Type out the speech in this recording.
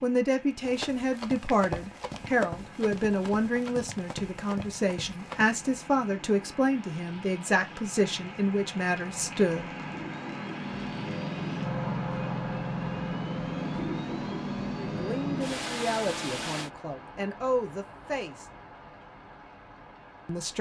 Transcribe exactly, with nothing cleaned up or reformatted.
When the deputation had departed, Harold, who had been a wondering listener to the conversation, asked his father to explain to him the exact position in which matters stood. It gleamed in its reality upon the cloak, and oh, the face! And the